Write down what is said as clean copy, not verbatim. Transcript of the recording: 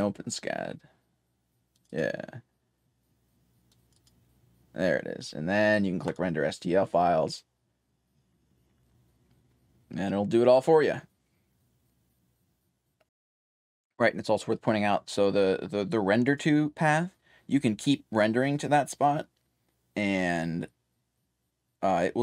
OpenSCAD. Yeah. There it is. And then you can click render STL files. And it'll do it all for you. Right, and it's also worth pointing out, so the render to path, you can keep rendering to that spot, and it will